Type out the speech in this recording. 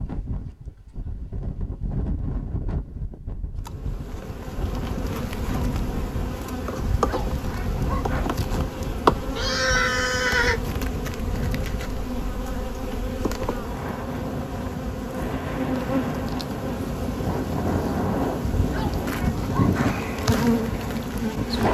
(no speech)